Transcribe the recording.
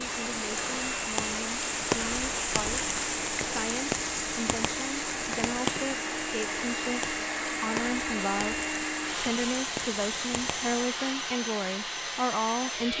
relation, morning, tea, art, science, invention, generalship, statesmanship, honor and love, tenderness, devotion, heroism, and glory are all